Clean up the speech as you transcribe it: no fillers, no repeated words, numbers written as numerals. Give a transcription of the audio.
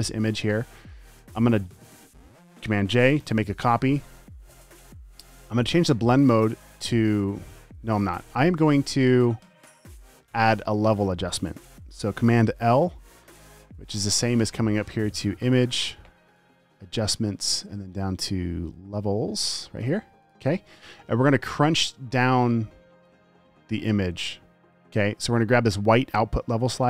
this image here. I'm going to Command J to make a copy. I'm going to change the blend mode to, no, I'm not. I am going to add a level adjustment. So Command L, which is the same as coming up here to image, adjustments, and then down to levels right here. Okay. And we're going to crunch down the image. Okay. So we're going to grab this white output level slider.